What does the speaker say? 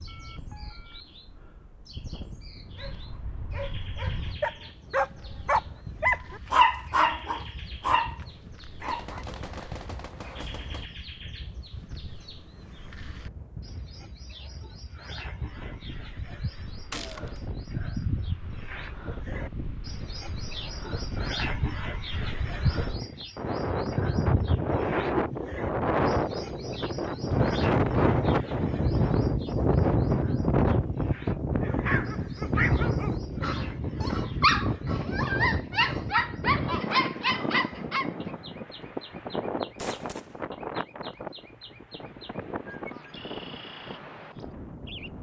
(no speech)